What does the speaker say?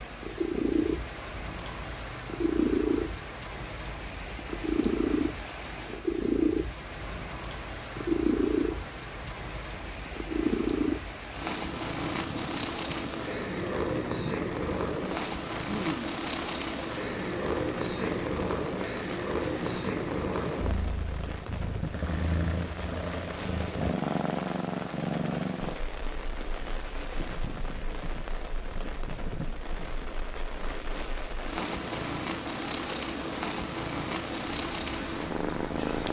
(no speech)